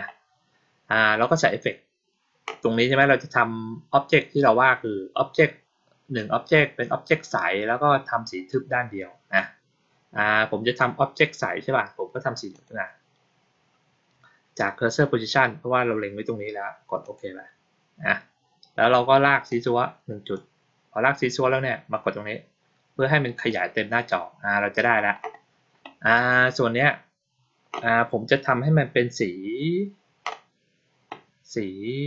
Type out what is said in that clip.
เราก็ใส่เอฟเฟกต์ตรงนี้ใช่ไหมเราจะทำ Object ที่เราว่าคือ Object 1 Object เป็น Object ใสแล้วก็ทำสีทึบด้านเดียวนะผมจะทำ Object ใสใช่ป่ะผมก็ทำสีทึบนะจาก Cursor Position เพราะว่าเราเล็งไว้ตรงนี้แล้วกดโอเคไปนะแล้วเราก็ลากซีซัว1จุดพอลากซีซัวแล้วเนี่ยมากดตรงนี้เพื่อให้มันขยายเต็มหน้าจอเราจะได้แล้วส่วนเนี้ยผมจะทำให้มันเป็นสี